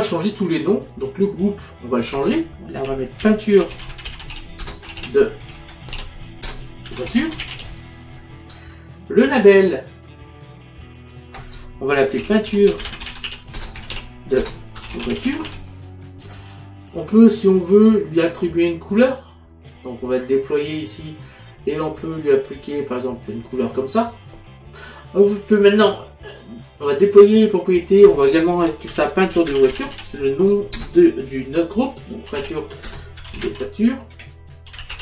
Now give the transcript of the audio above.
changer tous les noms. Donc le groupe, on va le changer. Là, on va mettre peinture de voiture. Le label, on va l'appeler peinture de voiture. On peut, si on veut, lui attribuer une couleur. Donc on va le déployer ici et on peut lui appliquer par exemple une couleur comme ça. On peut maintenant, on va déployer les propriétés. On va également appeler ça peinture de voiture. C'est le nom du notre groupe. Donc peinture de voiture.